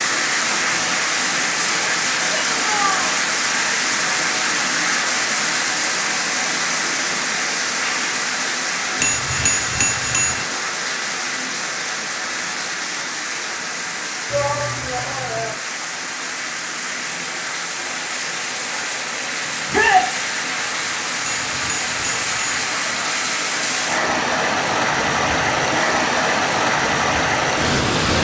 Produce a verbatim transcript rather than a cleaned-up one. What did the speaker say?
(no speech)